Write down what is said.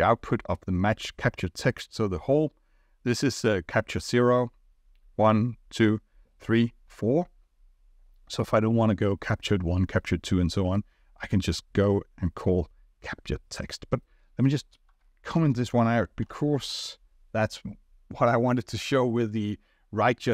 output of the match capture text. So the whole, this is capture 0, 1, 2, 3, 4. So if I don't want to go captured 1, captured 2, and so on, I can just go and call capture text. But let me just comment this one out because that's what I wanted to show with the write just